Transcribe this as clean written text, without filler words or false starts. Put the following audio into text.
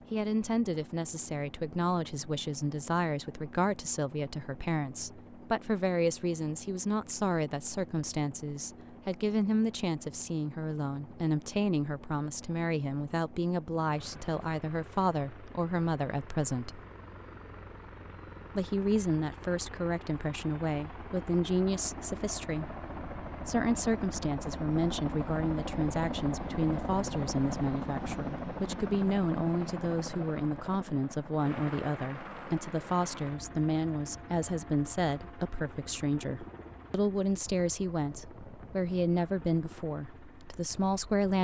He had intended, if necessary, to acknowledge his wishes and desires with regard to Sylvia to her parents, but for various reasons he was not sorry that circumstances had given him the chance of seeing her alone, and obtaining her promise to marry him without being obliged to tell either her father or her mother at present. But he reasoned that first correct impression away with ingenious sophistry. Certain circumstances were mentioned regarding the transactions between the Fosters and this manufacturer, which could be known only to those who were in the confidence of one or the other, and to the Fosters the man was, as has been said, a perfect stranger. Little wooden stairs he went, where he had never been before, to the small square